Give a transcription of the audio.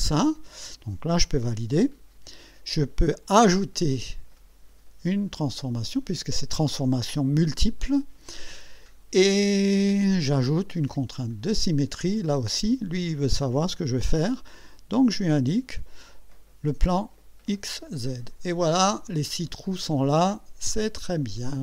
ça. Donc là, je peux valider. Je peux ajouter une transformation, puisque c'est transformation multiple. Et j'ajoute une contrainte de symétrie. Là aussi, lui, il veut savoir ce que je vais faire. Donc, je lui indique le plan XZ. Et voilà, les 6 trous sont là. C'est très bien.